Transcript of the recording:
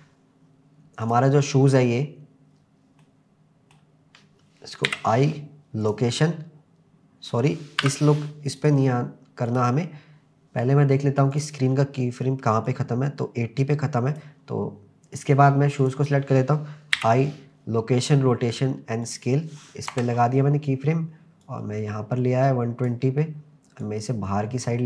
हमारा जो शूज़ है ये, इसको आई लोकेशन, सॉरी इस पे नहीं करना हमें, पहले मैं देख लेता हूँ कि स्क्रीन का की फ्रेम कहाँ पे ख़त्म है। तो 80 पे ख़त्म है। तो इसके बाद मैं शूज़ को सिलेक्ट कर लेता हूँ, आई लोकेशन रोटेशन एंड स्केल, इस पर लगा दिया मैंने की फ्रेम और मैं यहाँ पर ले आया 120 पे। मैं इसे बाहर की साइड